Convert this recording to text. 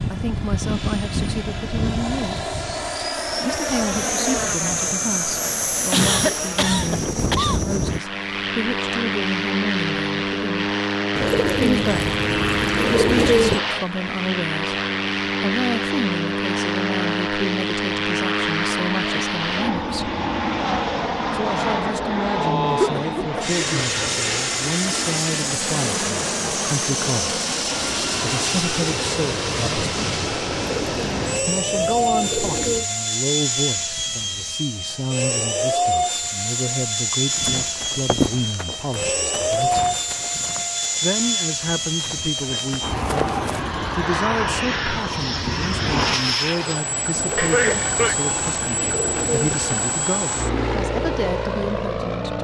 I think myself I have succeeded pretty well indeed. Mr. Hale had preceded them out of the house, while Margaret was wondering at the roses, with which to adorn her morning gown for dinner. He was back. The speech had slipped from him unawares, a rare thing in the case of a man who premeditated his actions so much as Henry Lennox. So I shall just imagine myself for 4 minutes one side of the fireplace, country corner, with a sympathetic soul about his heart. And I shall go on talking in a low voice while the sea sounds in the distance, and overhead the great black flood of wind polishes the landscape. Then, as happens to people of weak faith, he desired so passionately once more to enjoy that dissipation he was so accustomed to, that he decided to go. Has ever dared to be impertinent